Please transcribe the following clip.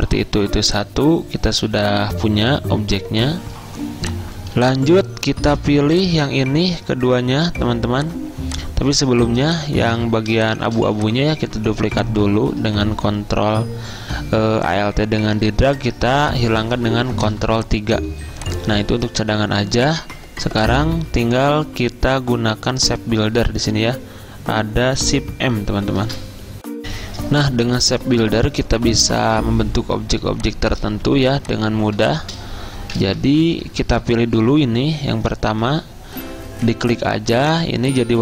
seperti itu satu, kita sudah punya objeknya. Lanjut kita pilih yang ini keduanya teman-teman, tapi sebelumnya yang bagian abu-abunya ya kita duplikat dulu dengan Ctrl Alt dengan di drag, kita hilangkan dengan Ctrl 3. Nah itu untuk cadangan aja. Sekarang tinggal kita gunakan shape builder di sini ya, ada Shift M teman-teman. Nah dengan shape builder kita bisa membentuk objek-objek tertentu ya dengan mudah. Jadi kita pilih dulu ini yang pertama, diklik aja, ini jadi